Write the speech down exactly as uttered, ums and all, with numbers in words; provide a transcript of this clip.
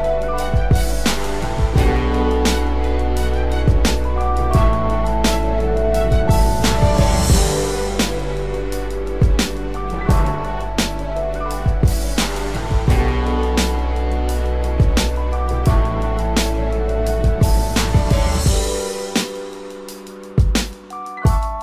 (no speech)